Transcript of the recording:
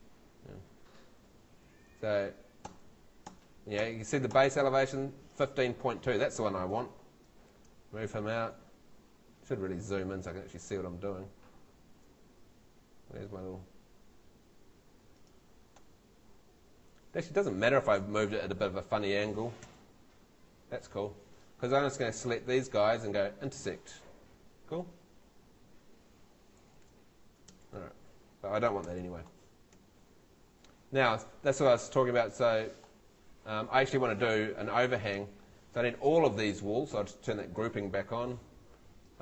So, yeah, you can see the base elevation, 15.2. That's the one I want. Move him out. Should really zoom in so I can actually see what I'm doing. There's my little... It actually doesn't matter if I've moved it at a bit of a funny angle. That's cool. Because I'm just going to select these guys and go intersect. Cool? Alright. But I don't want that anyway. Now, that's what I was talking about. So I actually want to do an overhang. So I need all of these walls. So I'll just turn that grouping back on.